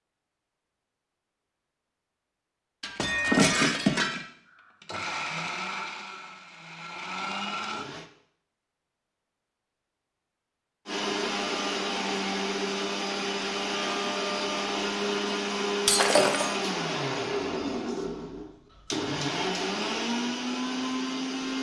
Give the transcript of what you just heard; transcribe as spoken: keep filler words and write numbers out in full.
(no speech)